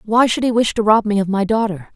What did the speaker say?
Why should he wish to rob me of my daughter?